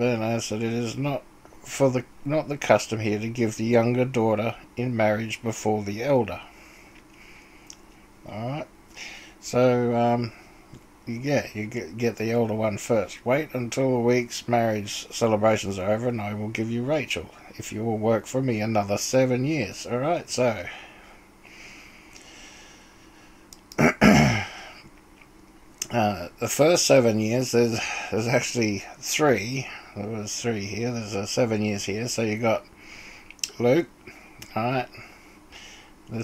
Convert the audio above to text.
Then I said, it is not the custom here to give the younger daughter in marriage before the elder. Alright, so you get the elder one first. Wait until the week's marriage celebrations are over and I will give you Rachel, if you will work for me another 7 years. Alright, so the first 7 years, there's actually 3. There was 3 here. There's 7 years here. So you got Luke, alright,